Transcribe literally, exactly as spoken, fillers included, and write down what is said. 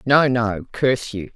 No, no, curse you.